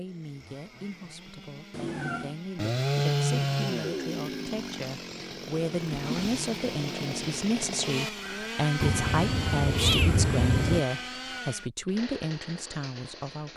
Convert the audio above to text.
media, inhospitable, and gamely look, except for military architecture, where the narrowness of the entrance is necessary, and its height adds to its grandeur, as between the entrance towers of our